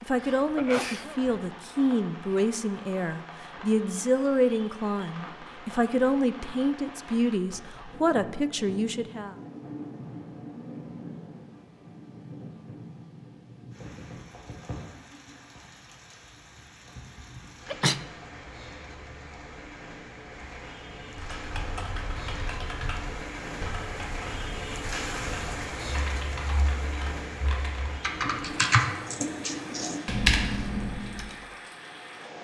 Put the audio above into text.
If I could only make you feel the keen, bracing air, the exhilarating climb, if I could only paint its beauties, what a picture you should have.